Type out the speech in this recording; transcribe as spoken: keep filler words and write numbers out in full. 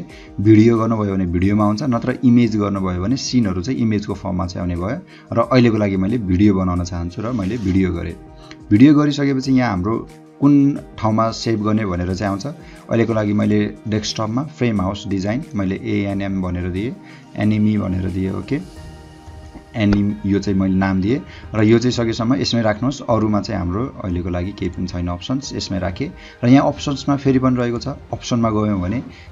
Video गर्नुभयो भने भिडियोमा आउँछ, नत्र इमेज गर्नुभयो भने सिनहरु चाहिँ इमेजको फर्ममा चाहिँ आउने भयो। र अहिलेको लागि मैले भिडियो बनाउन चाहन्छु र मैले भिडियो गरे। भिडियो गरिसकेपछि यहाँ हाम्रो कुन ठाउँमा सेभ गर्ने भनेर चाहिँ आउँछ। अहिलेको लागि मैले डेस्कटपमा फ्रेम हाउस डिजाइन मैले एएनएम भनेर दिए, एनिमी भनेर दिए। ओके, एनिम यो चाहिँ मैले नाम दिए र यो चाहिँ सकेसम्म यसमै राख्नुहोस्। अरुमा चाहिँ हाम्रो अहिलेको लागि केही पनि छैन अप्सन्स, यसमै राखे। र यहाँ अप्सन्समा फेरि पनि रहेको छ। अप्सनमा गयौँ भने